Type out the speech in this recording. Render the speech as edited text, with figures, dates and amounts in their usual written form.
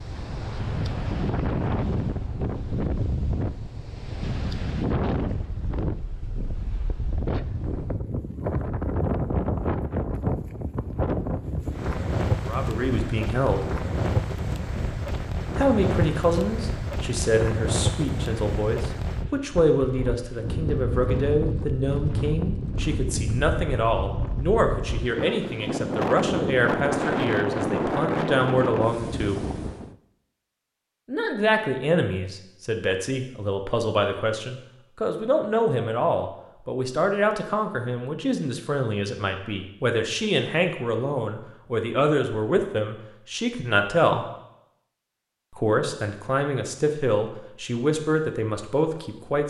Robert was being held. "Tell me, pretty cousins," she said in her sweet, gentle voice, "which way will lead us to the kingdom of Ruggedo, the Gnome King?" She could see nothing at all, nor could she hear anything except the rush of air past her ears as they plunged downward along the tube. "Not exactly enemies," said Betsy, a little puzzled by the question, "'cause we don't know him at all, but we started out to conquer him, which isn't as friendly as it might be." Whether she and Hank were alone, or the others were with them, she could not tell. Of course, then climbing a stiff hill, she whispered that they must both keep quite